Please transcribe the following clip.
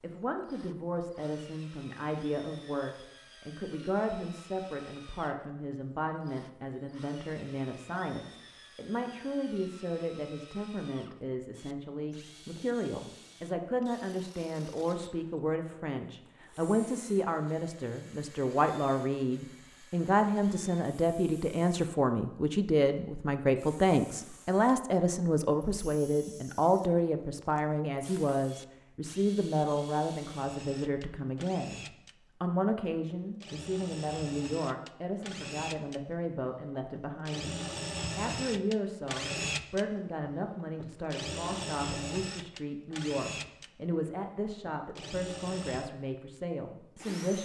If one could divorce Edison from the idea of work and could regard him separate and apart from his embodiment as an inventor and man of science, it might truly be asserted that his temperament is essentially mercurial. As I could not understand or speak a word of French, I went to see our minister, Mr. Whitelaw Reid, and got him to send a deputy to answer for me, which he did with my grateful thanks. At last Edison was overpersuaded, and all dirty and perspiring as he was, received the medal rather than cause the visitor to come again. On one occasion, receiving the medal in New York, Edison forgot it on the ferry boat and left it behind him. After a year or so, Bergman got enough money to start a small shop in Wooster Street, New York, and it was at this shop that the first phonographs were made for sale. Edison wished